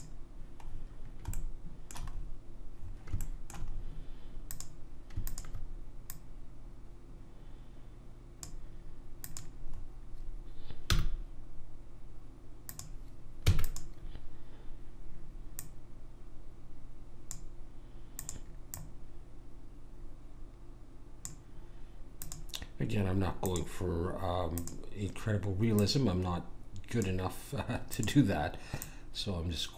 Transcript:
Again, I'm not going for incredible realism. I'm not good enough to do that. So I'm just